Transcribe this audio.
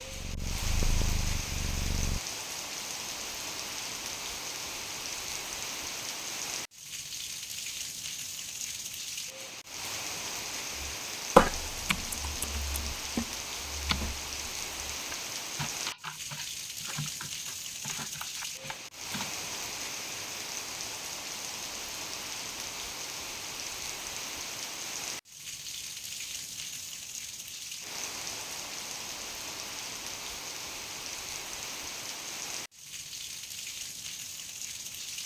(no speech)